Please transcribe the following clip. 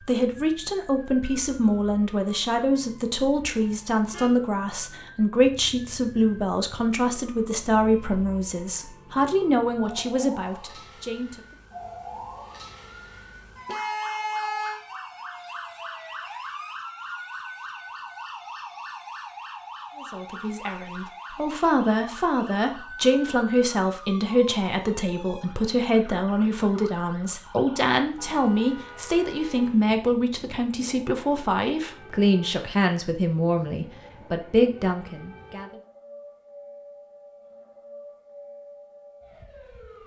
They had reached an open piece of moorland where the shadows of the tall trees danced on the grass and great sheets of bluebells contrasted with the starry primroses. Hardly knowing what she was about, Jane took the result of his errand. "Oh, father, father!" Jane flung herself into her chair at the table and put her head down on her folded arms. "Oh, Dan, tell me, say that you think Meg will reach the county seat before 5? Clean shook hands with him warmly, but Big Duncan gathered